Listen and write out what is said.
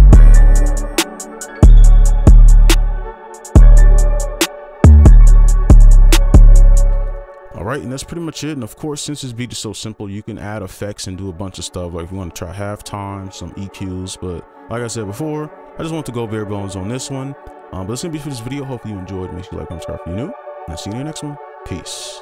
Alright, and that's pretty much it. And of course, since this beat is so simple, you can add effects and do a bunch of stuff. Like if you want to try halftime, some EQs, but like I said before, I just want to go bare bones on this one. But that's gonna be for this video. Hopefully you enjoyed. Make sure you like and subscribe if you're new, and I'll see you in the next one. Peace.